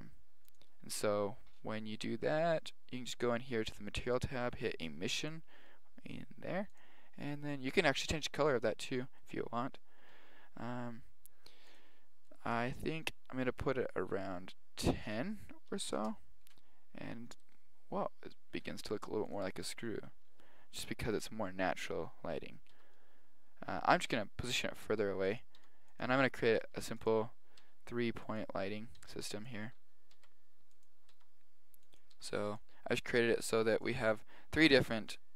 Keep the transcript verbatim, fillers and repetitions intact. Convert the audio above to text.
And so when you do that, you can just go in here to the material tab, hit emission in there, and then you can actually change the color of that too if you want. Um, I think I'm going to put it around ten or so, and well, it begins to look a little more like a screw just because it's more natural lighting. Uh, I'm just going to position it further away, and I'm going to create a simple three-point lighting system here. So I just created it so that we have three different